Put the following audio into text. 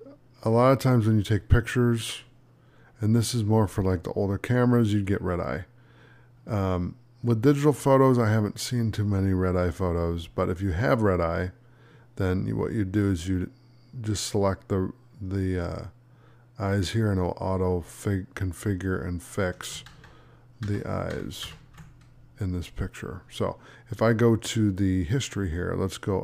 a lot of times when you take pictures, and this is more for like the older cameras, you'd get red eye. With digital photos, I haven't seen too many red eye photos, but if you have red eye, then what you do is you just select the eyes here, and it'll auto configure and fix the eyes in this picture. So if I go to the history here, let's go